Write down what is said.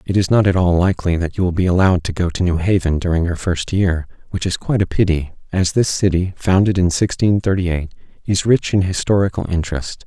It is not at all likely that you will be allowed to go to New Haven during your first year, which is quite a pity, as this city, founded in 1638, is rich in historical interest.